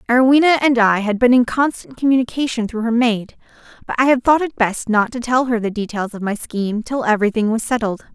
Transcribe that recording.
Erwina and I had been in constant communication through her maid, but I had thought it best not to tell her the details of my scheme till everything was settled.